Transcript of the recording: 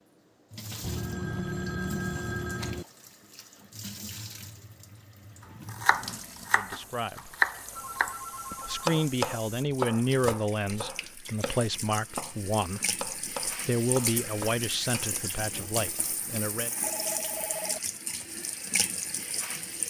Describe. Screen be held anywhere nearer the lens in the place marked 1. There will be a whitish center to the patch of light and a red.